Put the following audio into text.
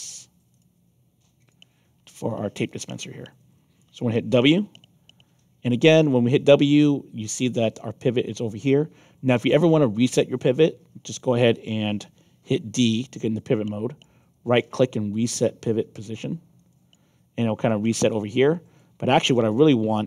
for our tape dispenser here. So we're going to hit W. And again, when we hit W, you see that our pivot is over here. Now, if you ever want to reset your pivot, just go ahead and hit D to get into pivot mode. Right-click and reset pivot position. And it'll kind of reset over here. But actually, what I really want